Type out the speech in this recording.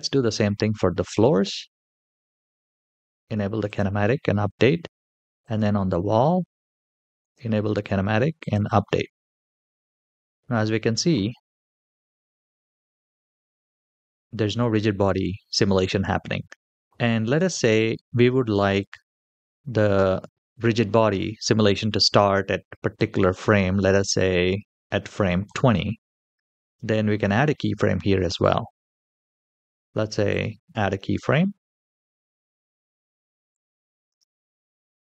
Let's do the same thing for the floors. Enable the kinematic and update. And then on the wall, enable the kinematic and update. Now, as we can see, there's no rigid body simulation happening. And let us say we would like the rigid body simulation to start at a particular frame, let us say at frame 20. Then we can add a keyframe here as well. Let's say add a keyframe.